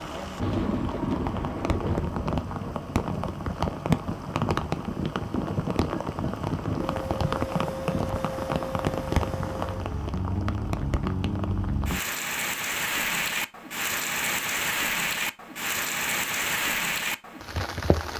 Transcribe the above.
(no speech)